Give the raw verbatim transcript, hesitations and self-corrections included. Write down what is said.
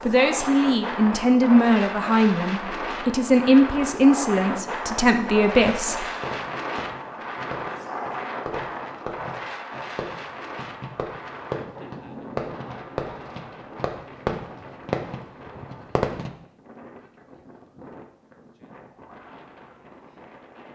For those who leave intended murder behind them, it is an impious insolence to tempt the abyss.